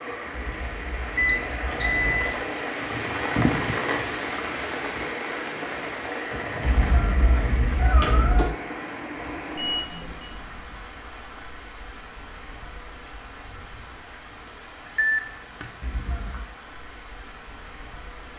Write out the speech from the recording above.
(no speech)